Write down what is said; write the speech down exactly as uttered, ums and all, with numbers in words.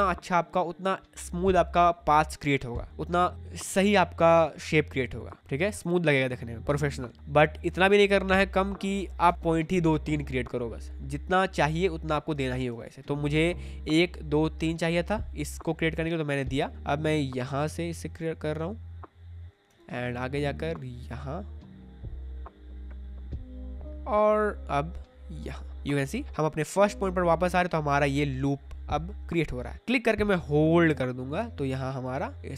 अच्छा आपका उतना स्मूथ आपका पाथ क्रिएट होगा, उतना सही आपका शेप क्रिएट होगा, ठीक है, स्मूथ लगेगा देखने में, प्रोफेशनल। बट इतना भी नहीं करना है कम कि आप पॉइंट ही दो तीन क्रिएट करो, बस जितना चाहिए उतना आपको देना ही होगा इसे। तो मुझे एक दो तीन चाहिए था इसको क्रिएट करने के लिए, तो मैंने दिया। अब मैं यहाँ से इसे क्रिएट कर रहा हूँ एंड आगे जाकर यहाँ और अब यहाँ। यू कैन सी हम अपने फर्स्ट पॉइंट पर वापस आ रहे, तो हमारा ये लूप अब क्रिएट हो रहा है। क्लिक करके मैं होल्ड कर दूंगा तो यहाँ हमारा